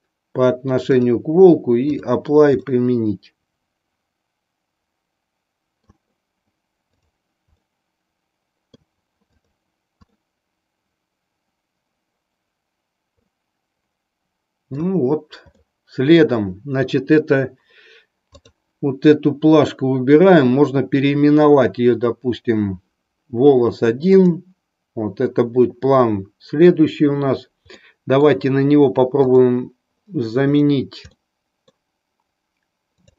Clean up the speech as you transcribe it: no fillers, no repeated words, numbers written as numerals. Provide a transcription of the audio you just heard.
по отношению к волку и apply применить. Ну вот, следом, значит, вот эту плашку выбираем, можно переименовать ее, допустим, волос 1. Вот это будет план следующий у нас. Давайте на него попробуем заменить